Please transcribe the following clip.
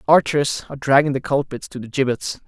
Archers are dragging the culprits to the gibbets.